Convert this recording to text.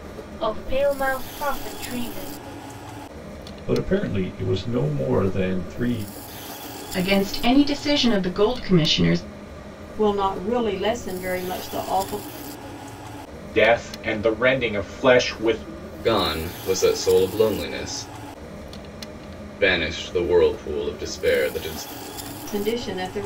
of pale-mouthed prophet dreaming. But apparently it was no more than 3. Against any decision of the Gold Commissioners will not really lessen very much the awful death and the rending of flesh with. Gone was that soul of loneliness. Vanished the whirlpool of despair that is condition at the